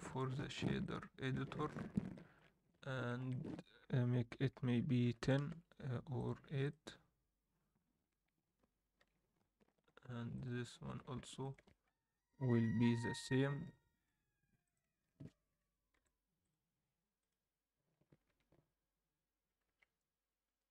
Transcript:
for the shader editor, and make it maybe 10 or 8, and this one also will be the same.